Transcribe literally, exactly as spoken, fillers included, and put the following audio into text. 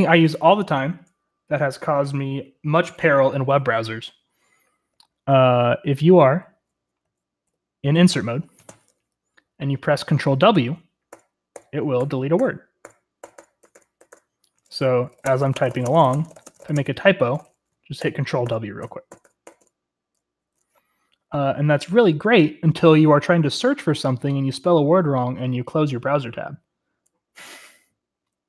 I use all the time that has caused me much peril in web browsers. Uh, if you are in insert mode and you press Control W, it will delete a word. So as I'm typing along, if I make a typo, just hit Control W real quick. Uh, and that's really great until you are trying to search for something and you spell a word wrong and you close your browser tab.